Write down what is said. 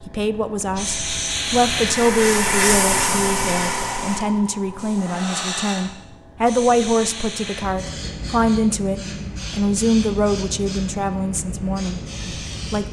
He paid what was asked, left the tilbury with the wheel at Shrewsbury, intending to reclaim it on his return, had the white horse put to the cart, climbed into it, and resumed the road which he had been traveling since morning.